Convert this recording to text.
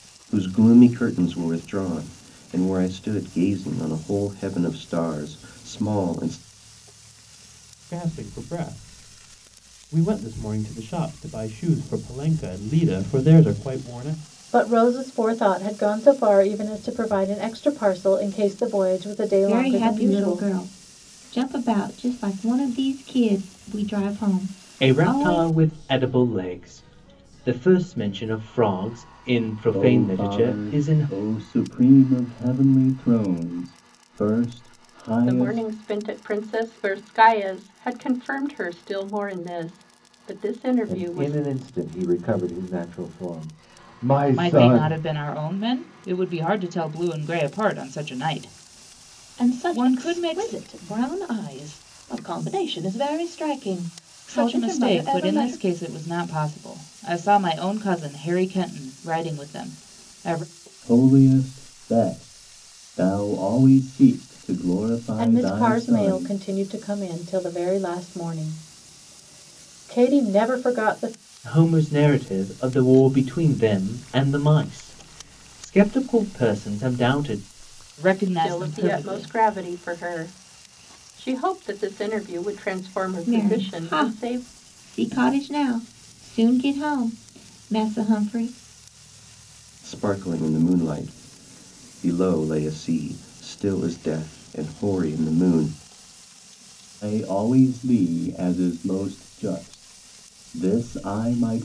whose gloomy curtains were withdrawn, and where I stood gazing on a whole heaven of stars, small and gasping for breath. We went this morning to the shop to buy shoes for Polenka and Lida, for theirs are quite worn out. But Rose's forethought had gone so far even as to provide an extra parcel in case the voyage was a day longer than usual. Very happy little girl. Jump about just like one of these kids we drive home. A reptile with edible legs. The first mention of frogs in profane literature is in O Supreme of Heavenly Thrones, first, highest. The morning spent at Princess Tverskaya's had confirmed her still more in this, but this interview was... In an instant he recovered his natural form. Might they not have been our own men? It would be hard to tell blue and gray apart on such a night. And such exquisite brown eyes. The combination is very striking. Such a mistake, but in this case it was not possible. I saw my own cousin, Harry Kenton, riding with them. Holiest, best, thou always seek to glorify and Miss Carr's mail continued to come in till the very last morning. Katie never forgot the Homer's narrative of the war between them and the mice. Skeptical persons have doubted. Recognized them perfectly. Still of the utmost gravity for her. She hoped that this interview would transform her position and save... See cottage now. Soon get home, Massa Humphrey. Sparkling in the moonlight. Below lay a sea, still as death and hoary in the moon. I always be as is most just. This I might